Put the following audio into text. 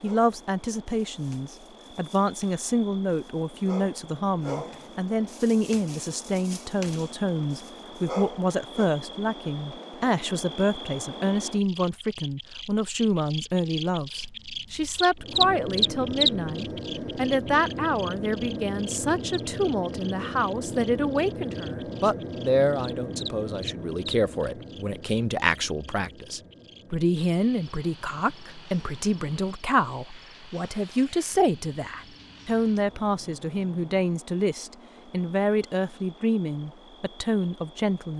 He loves anticipations, advancing a single note or a few notes of the harmony, and then filling in the sustained tone or tones with what was at first lacking. Asch was the birthplace of Ernestine von Fricken, one of Schumann's early loves. She slept quietly till midnight, and at that hour there began such a tumult in the house that it awakened her. But there, I don't suppose I should really care for it when it came to actual practice. Pretty hen and pretty cock and pretty brindled cow, what have you to say to that? Tone there passes to him who deigns to list, in varied earthly dreaming, a tone of gentleness.